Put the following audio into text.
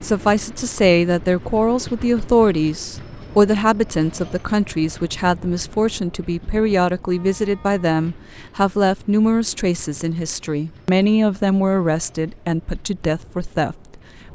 Suffice it to say that their quarrels with the authorities, or the habitants of the countries which had the misfortune to be periodically visited by them, have left numerous traces in history. Many of them were arrested and put to death for theft,